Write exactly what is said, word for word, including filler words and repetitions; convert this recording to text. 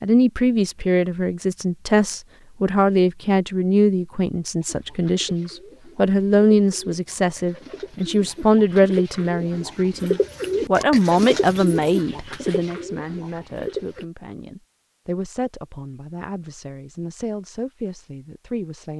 At any previous period of her existence, Tess would hardly have cared to renew the acquaintance in such conditions, but her loneliness was excessive, and she responded readily to Marianne's greeting. "What a mommet of a maid," said the next man who met her to a companion. They were set upon by their adversaries and assailed so fiercely that three were slain